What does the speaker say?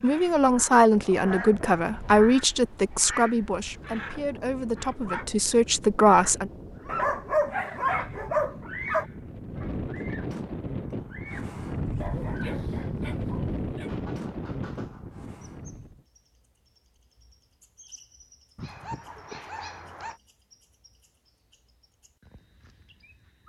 Moving along silently under good cover, I reached a thick, scrubby bush and peered over the top of it to search the grass.